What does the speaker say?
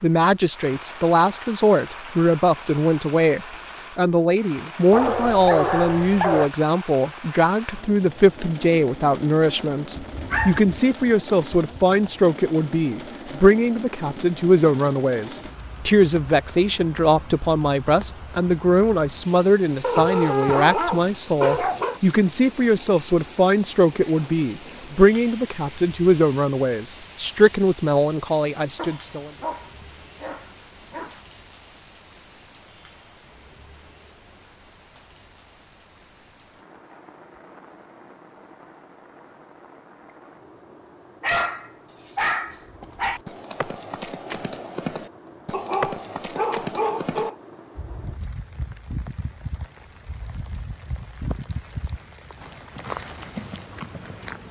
The magistrates, the last resort, were rebuffed and went away, and the lady, mourned by all as an unusual example, dragged through the 5th day without nourishment. You can see for yourselves what a fine stroke it would be, bringing the captain to his own runaways. Tears of vexation dropped upon my breast, and the groan I smothered in a sigh nearly racked my soul. You can see for yourselves what a fine stroke it would be, bringing the captain to his own runaways. Stricken with melancholy, I stood still.